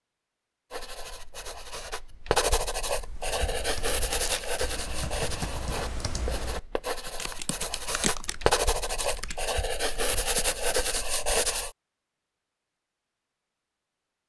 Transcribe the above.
(no speech)